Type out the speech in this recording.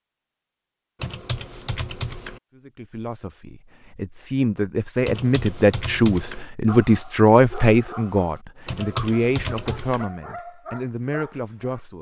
Physical philosophy, it seemed that if they admitted that truth, it would destroy faith in God, in the creation of the firmament, and in the miracle of Joshua.